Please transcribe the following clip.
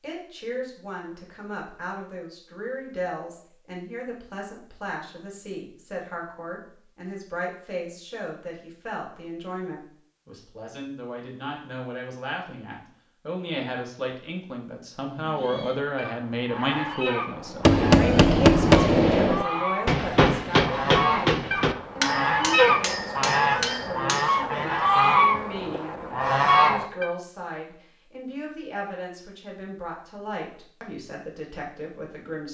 It cheers one to come up out of those dreary dells and hear the pleasant plash of the sea," said Harcourt, and his bright face showed that he felt the enjoyment. "It was pleasant, though I did not know what I was laughing at. Only I had a slight inkling that somehow or other I had made a mighty fool of myself." Raymond Case was pictured as a loyal but misguided maniac. These girls sighed in view of the evidence which had been brought to light. "You," said the detective with a grim